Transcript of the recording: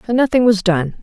and nothing was done.